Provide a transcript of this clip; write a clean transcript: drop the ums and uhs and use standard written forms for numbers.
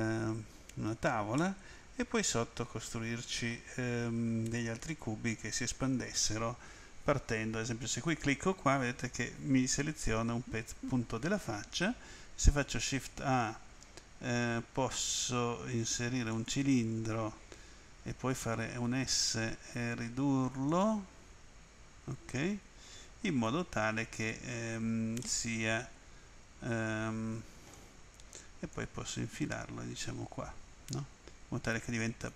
una tavola e poi sotto costruirci degli altri cubi che si espandessero partendo, ad esempio se qui clicco qua vedete che mi seleziona un punto della faccia. Se faccio Shift A posso inserire un cilindro e poi fare un S e ridurlo, ok, in modo tale che sia e poi posso infilarlo, diciamo qua, no? In modo tale che diventa